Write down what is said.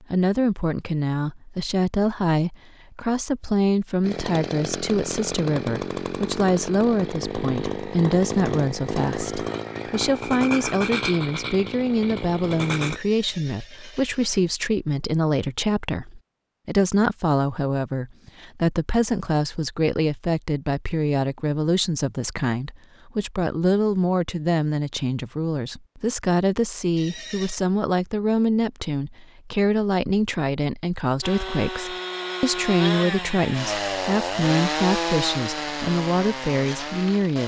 Another important canal, the Shatt el-Hai, crossed the plain from the Tigris to its sister river, which lies lower at this point and does not run so fast. We shall find these elder demons figuring in the Babylonian creation myth, which receives treatment in a later chapter. It does not follow, however, that the peasant class was greatly affected by periodic revolutions of this kind, which brought little more to them than a change of rulers. This god of the sea, who was somewhat like the Roman Neptune, carried a lightning trident and caused earthquakes. His train were the Tritons, half men, half fishes, and the water fairies, the Nereids.